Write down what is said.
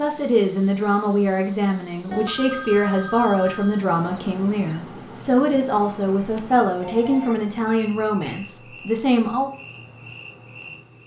Thus it is in the drama we are examining, which Shakespeare has borrowed from the drama King Lear. So it is also with Othello, taken from an Italian romance. The same